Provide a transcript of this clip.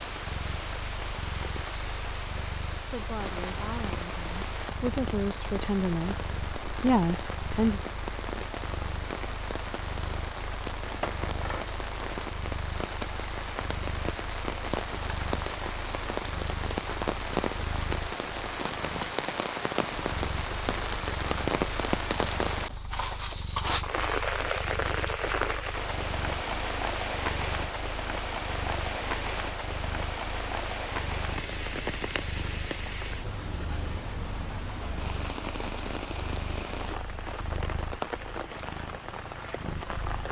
The blood runs all over him, with a thirst for tenderness. Yes, tenderness.